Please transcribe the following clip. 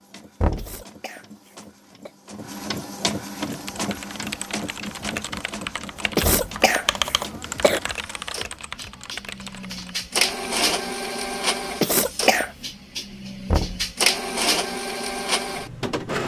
(no speech)